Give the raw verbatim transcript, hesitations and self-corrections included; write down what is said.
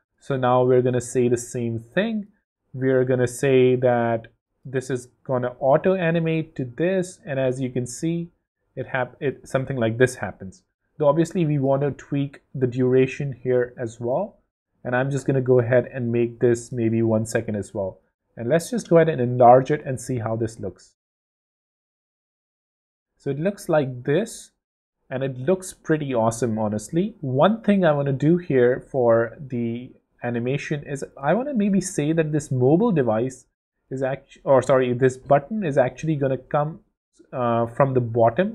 So now we're going to say the same thing. We're going to say that this is going to auto animate to this, and as you can see, it hap it something like this happens. So obviously we want to tweak the duration here as well, and I'm just going to go ahead and make this maybe one second as well. And let's just go ahead and enlarge it and see how this looks. So it looks like this, and it looks pretty awesome, honestly. One thing I want to do here for the animation is I want to maybe say that this mobile device is actually, or sorry, this button is actually going to come uh, from the bottom